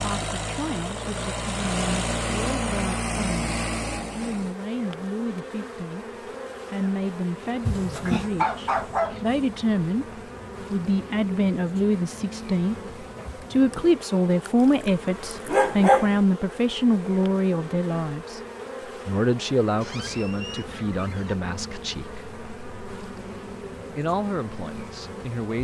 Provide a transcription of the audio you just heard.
path of triumph was the during the reign of Louis XV and made them fabulously rich. They determined, with the advent of Louis XVI, to eclipse all their former efforts and crown the professional glory of their lives. Nor did she allow concealment to feed on her damask cheek. In all her employments, in her ways